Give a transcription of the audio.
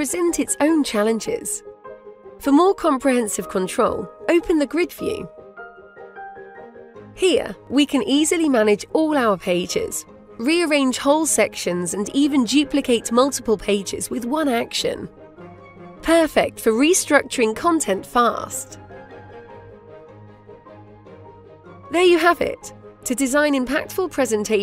present its own challenges. For more comprehensive control, open the grid view. Here, we can easily manage all our pages, rearrange whole sections and even duplicate multiple pages with one action. Perfect for restructuring content fast. There you have it. To design impactful presentations,